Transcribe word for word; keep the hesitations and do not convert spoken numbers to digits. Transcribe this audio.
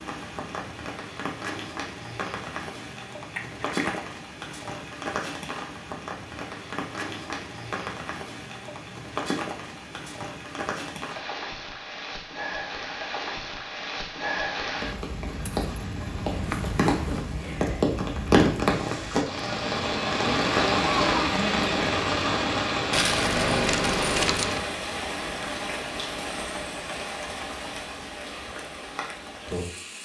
(no speech)